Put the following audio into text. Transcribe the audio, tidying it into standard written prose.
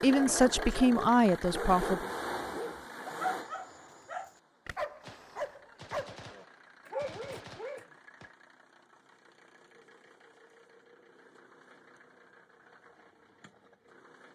Even such became I at those profitable.